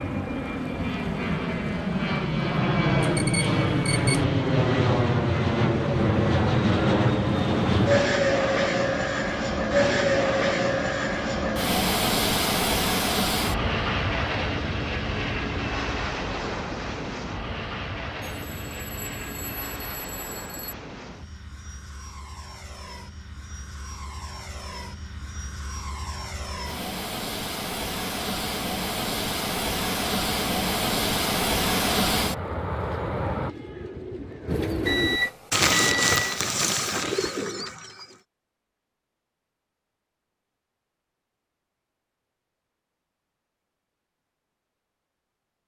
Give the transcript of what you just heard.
(no speech)